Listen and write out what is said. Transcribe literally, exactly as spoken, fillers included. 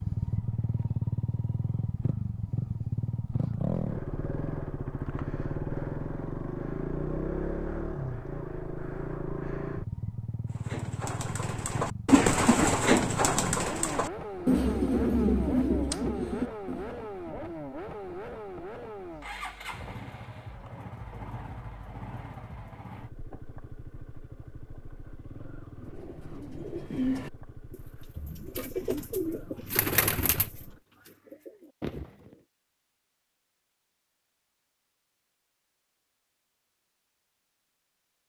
(no speech)